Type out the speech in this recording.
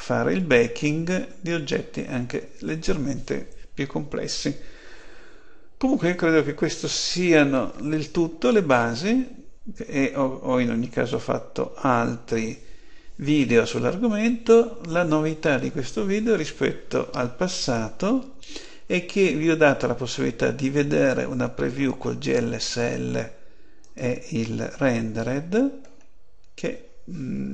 fare il backing di oggetti anche leggermente più complessi. Comunque io credo che questo siano del tutto le basi, e ho in ogni caso fatto altri video sull'argomento. La novità di questo video rispetto al passato è che vi ho dato la possibilità di vedere una preview col GLSL e il rendered, che